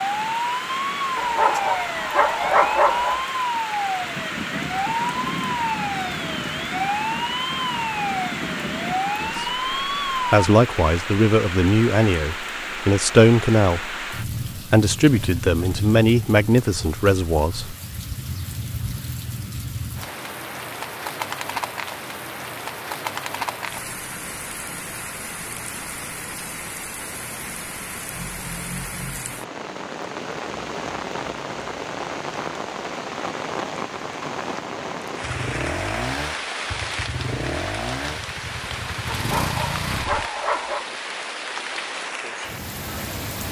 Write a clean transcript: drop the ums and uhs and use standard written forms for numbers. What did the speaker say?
as likewise the river of the New Anio, in a stone canal, and distributed them into many magnificent reservoirs.